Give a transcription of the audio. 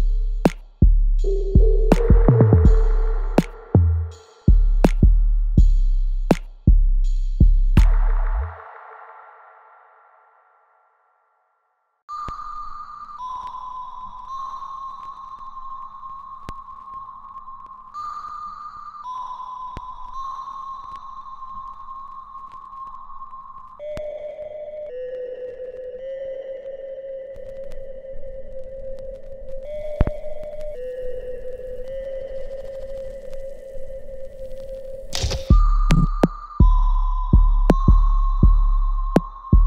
(no speech)